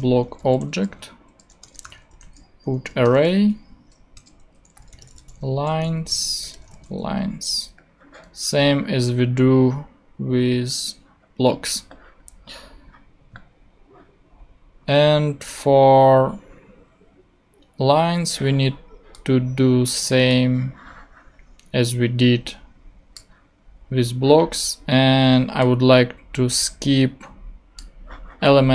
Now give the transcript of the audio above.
block object, put array, lines, same as we do with blocks. And for lines we need to do same as we did with blocks, and I would like to skip element